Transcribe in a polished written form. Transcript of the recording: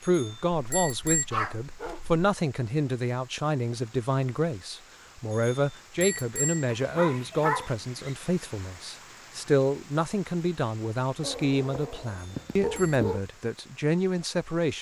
Prove God was with Jacob, for nothing can hinder the outshinings of divine grace. Moreover, Jacob in a measure owns God's presence and faithfulness. Still, nothing can be done without a scheme and a plan. Be it remembered that genuine separation